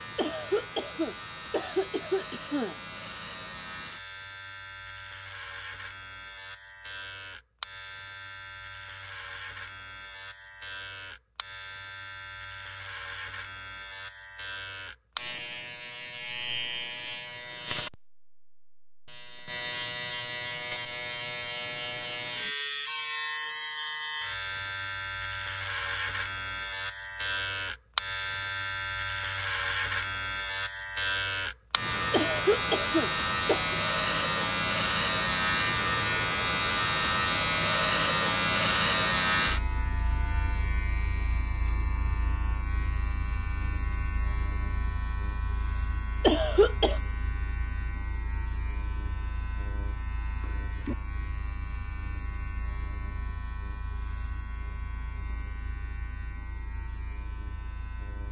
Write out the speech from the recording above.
(no speech)